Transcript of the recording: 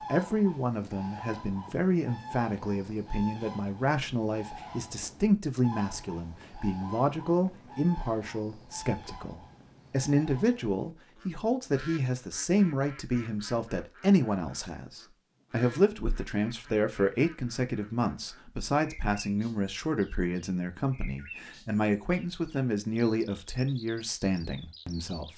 Every one of them has been very emphatically of the opinion that my rational life is distinctively masculine, being logical, impartial, skeptical. As an individual, he holds that he has the same right to be himself that anyone else has. I have lived with the tramps there for 8 consecutive months, besides passing numerous shorter periods in their company, and my acquaintance with them is nearly of 10 years standing himself.